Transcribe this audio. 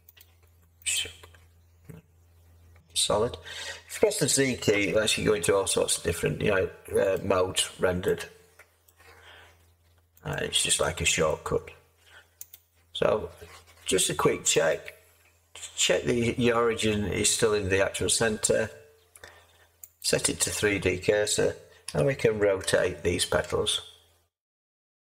Solid. If you press the Z key, it'll actually go into all sorts of different, modes rendered. It's just like a shortcut. So, just a quick check. Check the origin is still in the actual center. Set it to 3D cursor, and we can rotate these petals.